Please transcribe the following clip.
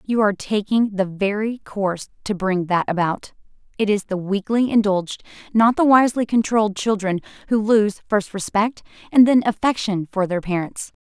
you are taking the very course to bring that about. It is the weakly indulged, not the wisely controlled children who lose first respect and then affection for their parents.